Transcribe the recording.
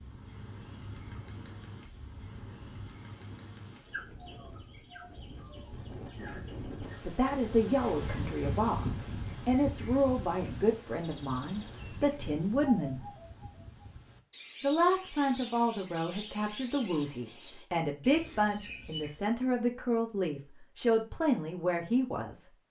That is the yellow country of Oz, and it's ruled by a good friend of mine, the Tin Woodman. The last plant of all the row had captured the Woozy, and a big bunch in the center of the curled leaf showed plainly where he was.